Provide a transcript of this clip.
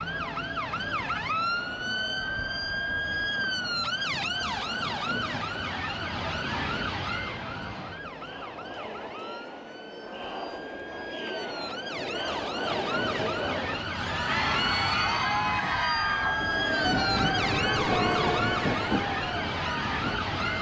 (no speech)